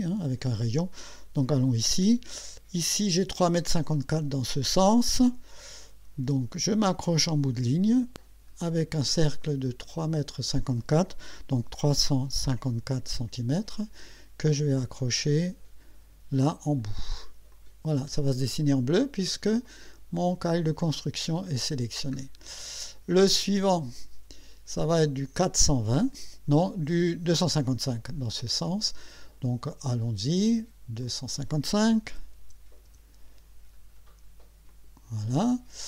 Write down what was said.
hein, avec un rayon. Donc allons ici. Ici j'ai 3,54 m dans ce sens. Donc je m'accroche en bout de ligne avec un cercle de 3,54 m, donc 354 cm, que je vais accrocher là en bout. Voilà, ça va se dessiner en bleu puisque mon cahier de construction est sélectionné. Le suivant, ça va être du 420, non, du 255 dans ce sens. Donc allons-y, 255. Voilà.